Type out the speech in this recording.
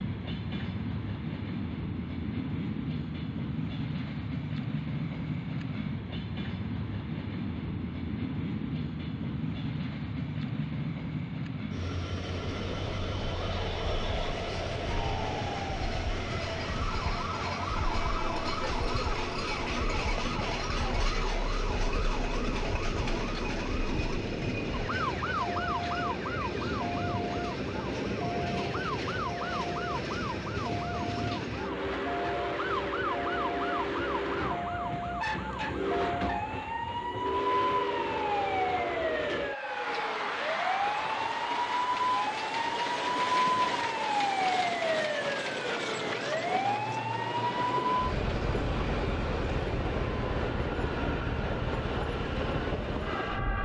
(no speech)